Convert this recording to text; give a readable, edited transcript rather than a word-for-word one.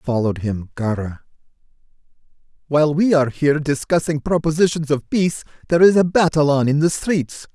followed him Gara. "While we are here discussing propositions of peace, there is a battle on in the streets.